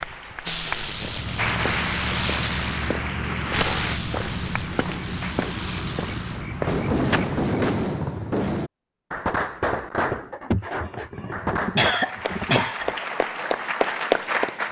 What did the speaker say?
(no speech)